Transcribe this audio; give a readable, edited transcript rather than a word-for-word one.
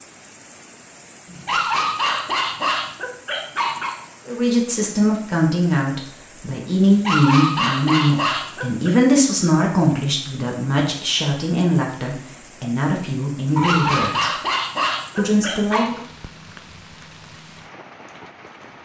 A rigid system of counting out by eating, meaning one more. And even this was not accomplished without much shouting and laughter, and not a few angry words. Children still like it.